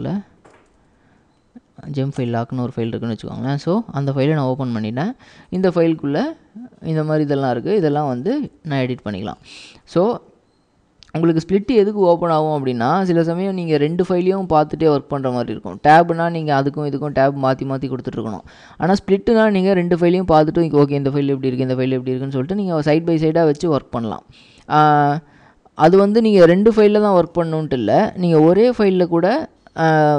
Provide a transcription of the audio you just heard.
GeM file லாக்னு ஒரு file இருக்குன்னு வச்சுக்கோங்களேன். ஸோ அந்த ஃபைலை நான் ஓப்பன் பண்ணிட்டேன். இந்த ஃபைலுக்குள்ளே இந்த மாதிரி இதெல்லாம் இருக்குது. இதெல்லாம் வந்து நான் எடிட் பண்ணிக்கலாம். ஸோ உங்களுக்கு ஸ்ப்ளிட் எதுக்கு ஓப்பன் ஆகும் அப்படின்னா, சில சமயம் நீங்கள் 2 ஃபைலையும் பார்த்துட்டே ஒர்க் பண்ணுற மாதிரி இருக்கும். டேப்னால் நீங்கள் அதுக்கும் இதுக்கும் டேப் மாற்றி கொடுத்துட்ருக்கணும். ஆனால் ஸ்ப்ளிட்டுனா நீங்கள் 2 ஃபைலையும் பார்த்துட்டு ஓகே இந்த ஃபைல் எப்படி இருக்குது இந்த ஃபைல் எப்படி இருக்குன்னு சொல்லிட்டு நீங்கள் சைட் பை சைடாக வச்சு ஒர்க் பண்ணலாம். அது வந்து நீங்கள் 2 ஃபைலில் தான் ஒர்க் பண்ணணுன்ட்டு இல்லை, நீங்கள் ஒரே ஃபைலில் கூட